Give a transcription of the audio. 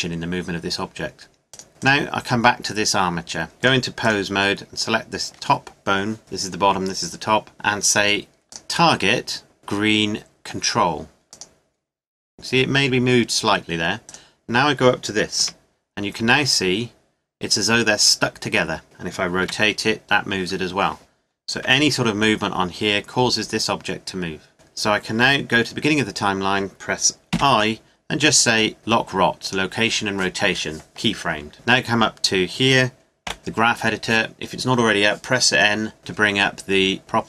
in the movement of this object. Now I come back to this armature, go into pose mode and select this top bone, this is the bottom, this is the top, and say target green control. See, it made me moved slightly there. Now I go up to this and you can now see it's as though they're stuck together, and if I rotate it, that moves it as well. So any sort of movement on here causes this object to move. So I can now go to the beginning of the timeline, press I, and just say lock rot, location and rotation, keyframed. Now come up to here, the graph editor. If it's not already up, press N to bring up the properties.